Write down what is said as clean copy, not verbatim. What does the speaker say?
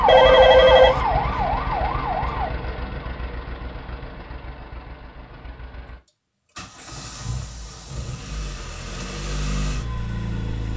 (no speech)